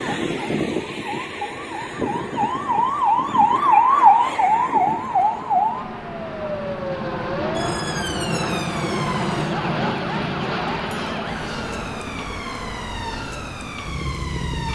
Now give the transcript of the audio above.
(no speech)